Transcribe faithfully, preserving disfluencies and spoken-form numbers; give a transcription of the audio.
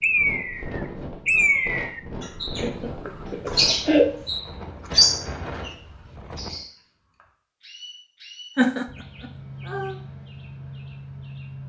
(no speech)